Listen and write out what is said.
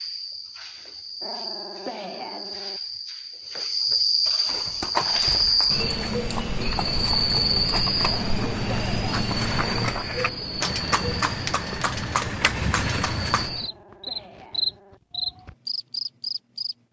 Bad.